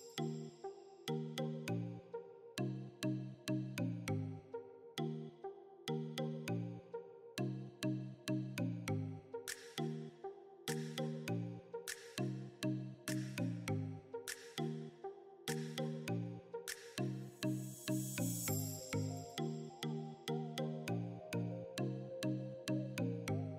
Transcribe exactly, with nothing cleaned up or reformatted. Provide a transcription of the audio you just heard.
(no speech)